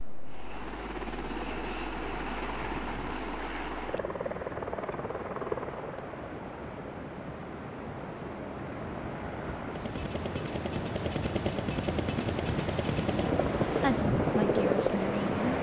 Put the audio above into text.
Hello, my dearest Marianne.